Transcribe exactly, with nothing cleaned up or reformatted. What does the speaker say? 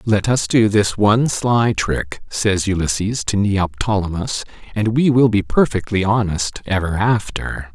"Let us do this one sly trick," says Ulysses to Neoptolemus, "and we will be perfectly honest ever after."